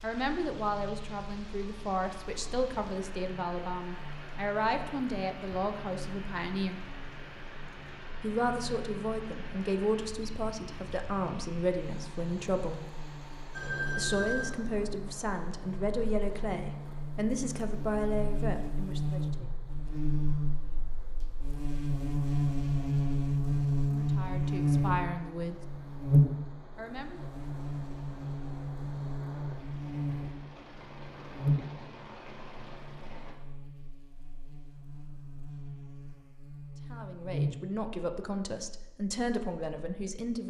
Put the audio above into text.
I remember that while I was travelling through the forests which still cover the state of Alabama, I arrived one day at the log house of a pioneer. He rather sought to avoid them and gave orders to his party to have their arms in readiness for any trouble. The soil is composed of sand and red or yellow clay, and this is covered by a layer of earth in which the vegetation. Retired to expire in the woods. I remember. Towering rage would not give up the contest, and turned upon Glenarvan, whose intervention